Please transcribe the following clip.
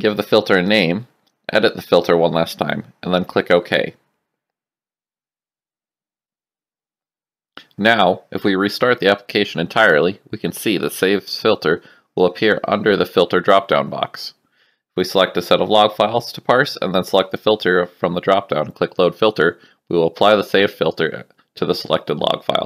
give the filter a name, edit the filter one last time, and then click OK. Now, if we restart the application entirely, we can see that Save Filter will appear under the Filter drop-down box. If we select a set of log files to parse and then select the filter from the drop-down and click Load Filter, we will apply the saved filter to the selected log file.